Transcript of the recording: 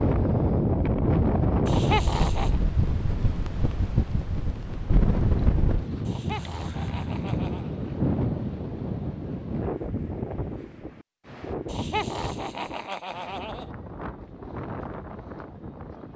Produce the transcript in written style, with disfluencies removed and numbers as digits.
(no speech)